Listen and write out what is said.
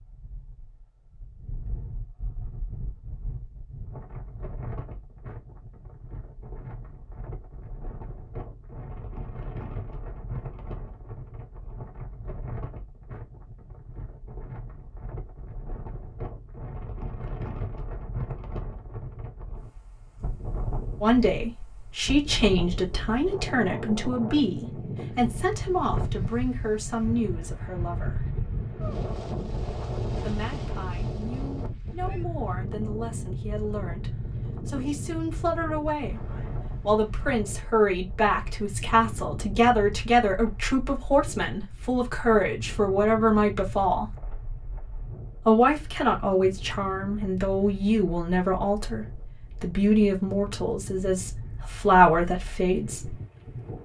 One day, she changed a tiny turnip into a bee and sent him off to bring her some news of her lover. The magpie knew no more than the lesson he had learned, so he soon fluttered away, while the prince hurried back to his castle to gather together a troop of horsemen full of courage for whatever might befall. A wife cannot always charm, and though you will never alter, the beauty of mortals is as a flower that fades.